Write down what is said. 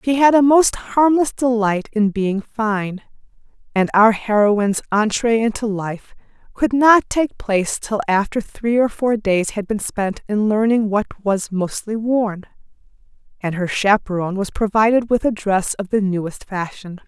He had a most harmless delight in being fine, and our heroine's entree into life could not take place till after 3 or 4 days had been spent in learning what was mostly worn, and her chaperone was provided with a dress of the newest fashion.